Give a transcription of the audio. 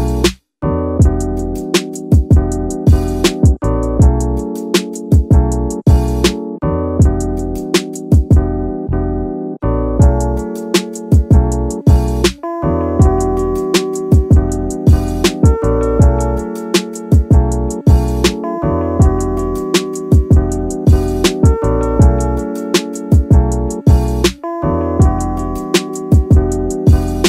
(no speech)